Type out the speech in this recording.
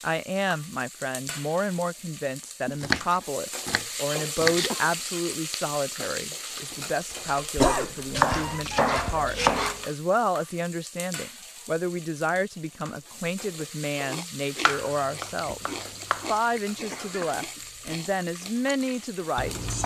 I am, my friend, more and more convinced that a metropolis, or an abode absolutely solitary, is the best calculated for the improvement of the heart, as well as the understanding, whether we desire to become acquainted with man, nature, or ourselves. 5 inches to the left, and then as many to the right.